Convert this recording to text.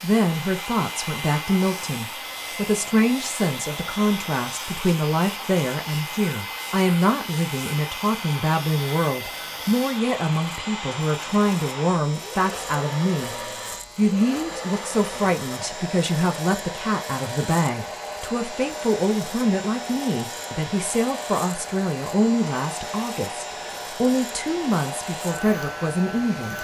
Then her thoughts went back to Milton, with a strange sense of the contrast between the life there and here. I am not living in a talking, babbling world, nor yet among people who are trying to worm facts out of me. You needn't look so frightened because you have let the cat out of the bag. To a faithful old hermit like me, that he sailed for Australia only last August, only 2 months before Frederick was in England.